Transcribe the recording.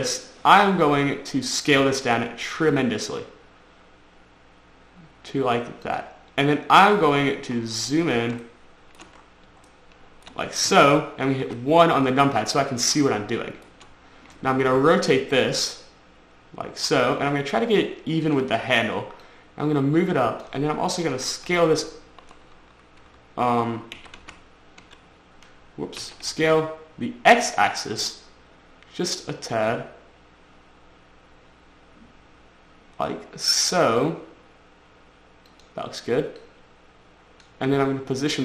I'm going to scale this down tremendously to like that. And then I'm going to zoom in like so, and we hit 1 on the numpad so I can see what I'm doing. Now I'm going to rotate this like so, and I'm going to try to get it even with the handle. I'm going to move it up, and then I'm also going to scale this, scale the x-axis just a tad, like so. That looks good. And then I'm going to position